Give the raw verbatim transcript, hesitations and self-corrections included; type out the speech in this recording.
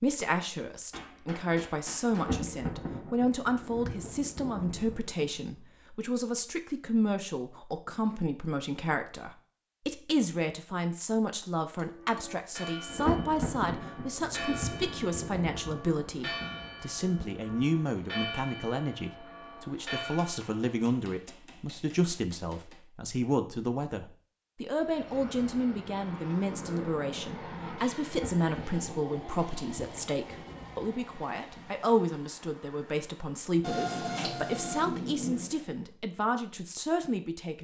Mister Ashurst, encouraged by so much assent, went on to unfold his system of interpretation, which was of a strictly commercial or company-promoting character. It is rare to find so much love for an abstract study side by side with such conspicuous financial ability. It is simply a new mode of mechanical energy, to which the philosopher living under it must adjust himself as he would to the weather. The urbane old gentleman began with immense deliberation, as befits a man of principle when property is at stake. But we'll be quiet. I always understood they were based upon sleepers. But if South Eastern stiffened, advantage should certainly be taken